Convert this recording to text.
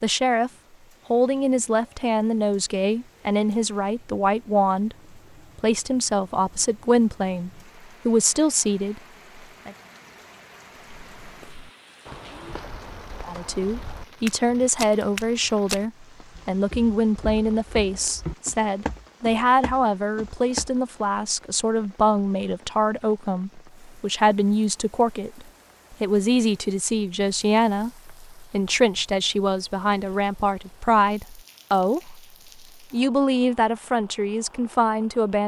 The sheriff, holding in his left hand the nosegay and in his right the white wand, placed himself opposite Gwynplaine, who was still seated. He turned his head over his shoulder, and looking Gwynplaine in the face, said, they had, however, replaced in the flask a sort of bung made of tarred oakum, which had been used to cork it. It was easy to deceive Josiana, entrenched as she was behind a rampart of pride. Oh? You believe that effrontery is confined to a band